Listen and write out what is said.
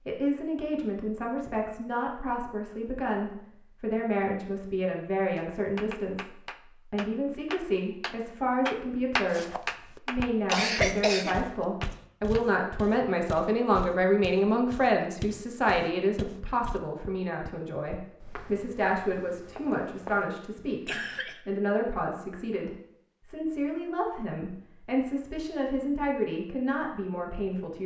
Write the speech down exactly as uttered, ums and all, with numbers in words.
It is an engagement in some respects not prosperously begun, for their marriage must be at a very uncertain distance, and even secrecy, as far as it can be observed, may now be very advisable. I will not torment myself any longer by remaining among friends whose society it is impossible for me now to enjoy." Missus Dashwood was too much astonished to speak, and another pause succeeded. "Sincerely love him, and suspicion of his integrity cannot be more painful to